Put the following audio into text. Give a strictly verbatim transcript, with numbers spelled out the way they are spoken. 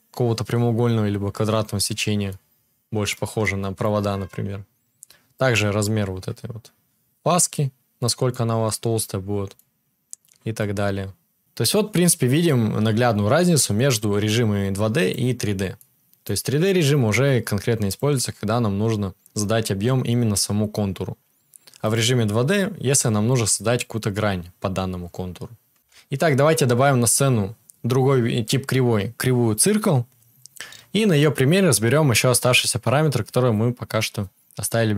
какого-то прямоугольного либо квадратного сечения. Больше похоже на провода, например. Также размер вот этой вот паски, насколько она у вас толстая будет и так далее. То есть вот, в принципе, видим наглядную разницу между режимами два дэ и три дэ. То есть три дэ режим уже конкретно используется, когда нам нужно задать объем именно самому контуру. А в режиме два дэ, если нам нужно создать какую-то грань по данному контуру. Итак, давайте добавим на сцену другой тип кривой, кривую циркл. И на ее примере разберем еще оставшиеся параметры, которые мы пока что оставили